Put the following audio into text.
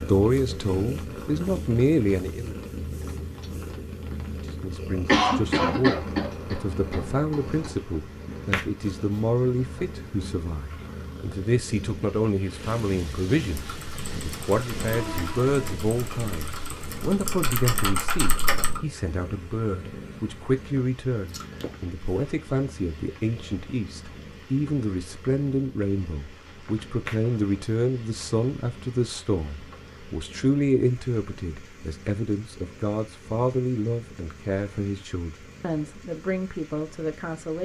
The story is told is not merely an image. This brings us just more, but of the profounder principle that it is the morally fit who survive. Into this he took not only his family and provisions, but his quadrupeds and birds of all kinds. When the flood began to recede, he sent out a bird, which quickly returned, in the poetic fancy of the ancient East, even the resplendent rainbow, which proclaimed the return of the sun after the storm, was truly interpreted as evidence of God's fatherly love and care for his children. Friends that bring people to the consolation